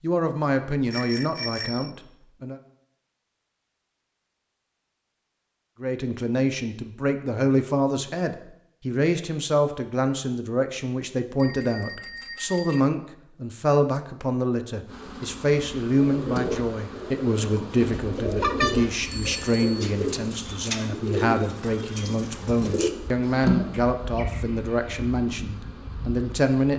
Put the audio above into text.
You are of my opinion, are you not, Viscount? And a great inclination to break the Holy Father's head. He raised himself to glance in the direction which they pointed out, saw the monk, and fell back upon the litter, his face illumined by joy. It was with difficulty that De Guiche restrained the intense desire he had of breaking the monk's bones. The young man galloped off in the direction mentioned, and in 10 minutes